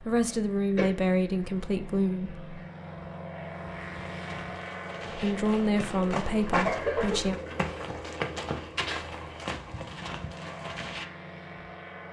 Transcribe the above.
The rest of the room lay buried in complete gloom, and drawn therefrom a paper which he